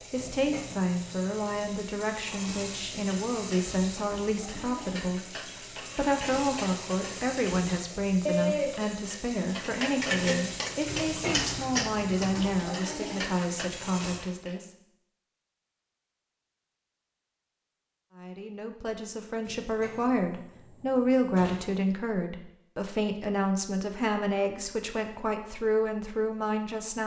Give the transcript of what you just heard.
His tastes, I infer, lie in the direction which, in a worldly sense, are least profitable. But after all, Harcourt, everyone has brains enough, and to spare, for any career. It may seem small-minded and narrow to stigmatize such conduct as this. No pledges of friendship are required, no real gratitude incurred. A faint announcement of ham and eggs, which went quite through and through mine just now,